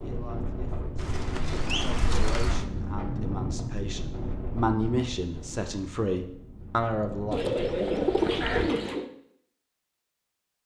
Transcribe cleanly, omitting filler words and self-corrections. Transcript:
realise the difference between liberation and emancipation, manumission, setting free, manner of life.